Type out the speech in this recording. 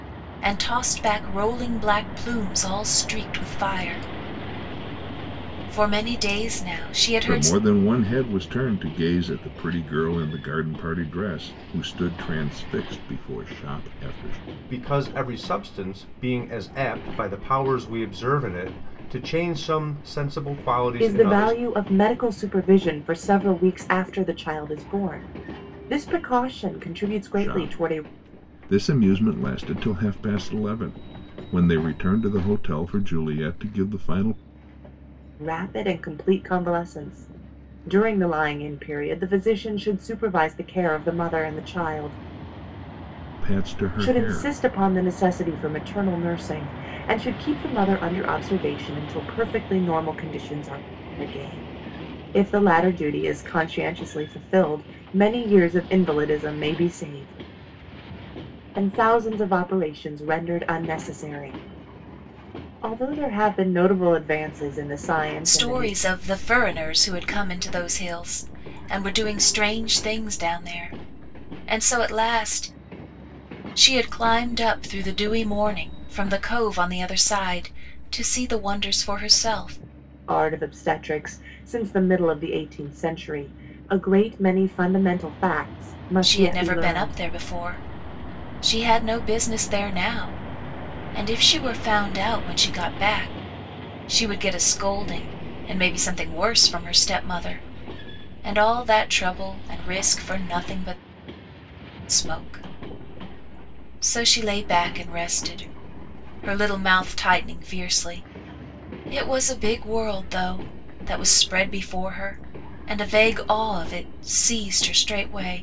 and tossed back rolling black plumes all streaked with fire. For many days now she had heard... But more than one head was turned to gaze at the pretty girl in the garden party dress, who stood transfixed before shop after shop. Because every substance, being as apt by the powers we observe in it, to change some sensible qualities is the value of medical supervision for several weeks after the child is born. This precaution contributes greatly toward a... This amusement lasted till 11:30, when they returned to the hotel for Juliet to give the final... rapid and complete convalescence. During the lying-in period, the physician should supervise the care of the mother and the child. Pats to her should hair. Insist upon the necessity for maternal nursing, and should keep the mother under observation until perfectly normal conditions are regained. If the latter duty is conscientiously fulfilled, many years of invalidism may be saved, and thousands of operations rendered unnecessary. Although there have been notable advances in the science... Stories of the foreigners who had come into those hills, and were doing strange things down there. And so at last she had climbed up through the dewy morning, from the cove on the other side, to see the wonders for herself. Art of obstetrics, since the middle of the 18th century, a great many fundamental facts must She had never been up there before. She had no business there now. And if she were found out when she got back, she would get a scolding, and maybe something worse from her stepmother. And all that trouble and risk for nothing but smoke. So she lay back and rested, her little mouth tightening fiercely. It was a big world, though, that was spread before her, and a vague awe of it seized her straightway.